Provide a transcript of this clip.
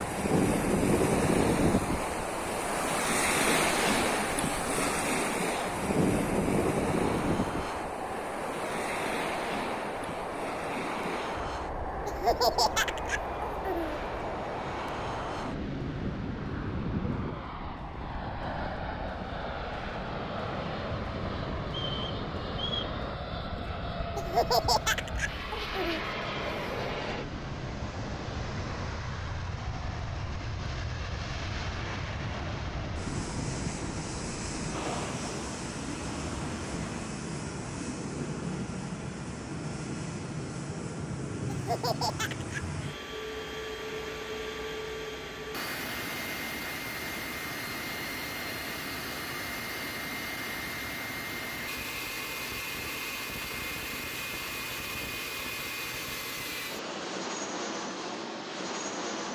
(no speech)